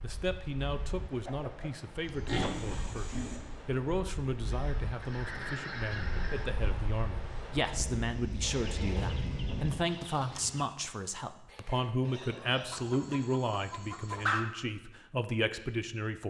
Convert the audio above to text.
The step he now took was not a piece of favoritism towards Percy. It arose from a desire to have the most efficient man at the head of the army. Yes, the man would be sure to do that, and thanked Fox much for his help. Upon whom it could absolutely rely to be commander-in-chief of the expeditionary force.